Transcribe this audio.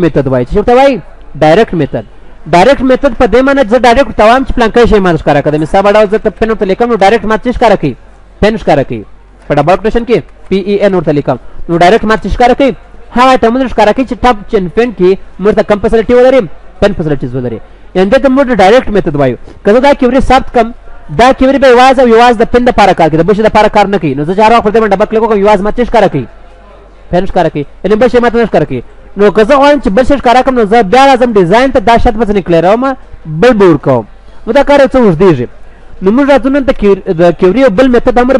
method व्हायची शेवटवाई direct method पदेमान जर direct तवाम प्लांका शेमानुष करा कदम साबाड़ा जर पेन लेकम डायरेक्ट मार्चिश करा की पेनुष करा की पड़ा बॉक्टेशन के PEN और लेकम नु डायरेक्ट मार्चिश करा की हाँ तमुनुष करा की चिट्ठा चेन पेन की मुर्ता कम facility वदरे pen facilities वदरे यंदे तमुड़ direct method वायु कदा किवरी सात कम दा किवरी बे विवाज द पेन द पारकार की द बश द पारकार नकी नु जचारो प्रदेम डबल क्लिक को विवाज मार्चिश करा की पेनुष करा की एने बश मातनुष करा की नो कज़ा ऑन बशेष कार्यक्रम नो ज़ ब्याल आज़म डिजाइन त दाशत बस निकले रहो मा बल बोर को मुदा करे चोज दीजिए नुमुर रातुन त क्यूरी बल मेथड हमर